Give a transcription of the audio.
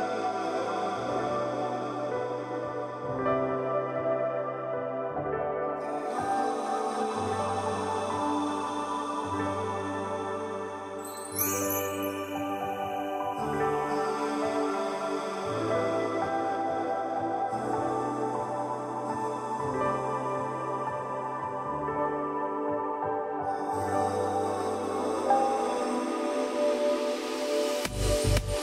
(no speech)